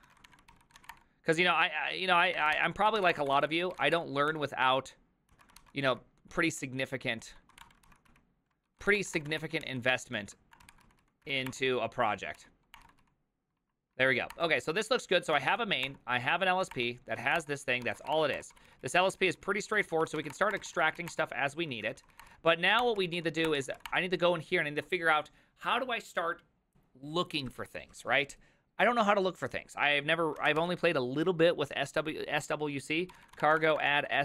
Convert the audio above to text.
Because, I'm probably like a lot of you. I don't learn without, pretty significant investment into a project. There we go. Okay, so this looks good. So I have a main. I have an LSP that has this thing. That's all it is. This LSP is pretty straightforward, so we can start extracting stuff as we need it. But now what we need to do is I need to go in here and I need to figure out, how do I start looking for things, right? I don't know how to look for things. I've only played a little bit with SWC, cargo add